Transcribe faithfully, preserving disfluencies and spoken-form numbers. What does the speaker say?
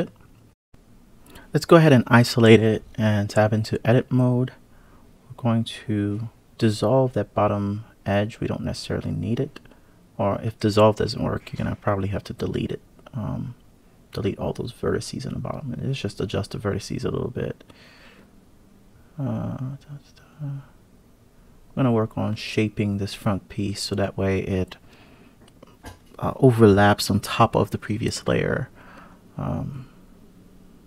Let's go ahead and isolate it and tab into edit mode. We're going to dissolve that bottom edge. We don't necessarily need it. Or if dissolve doesn't work, you're gonna probably have to delete it. Um, delete all those vertices in the bottom. And it's just adjust the vertices a little bit. Uh, I'm gonna work on shaping this front piece so that way it uh, overlaps on top of the previous layer. Um,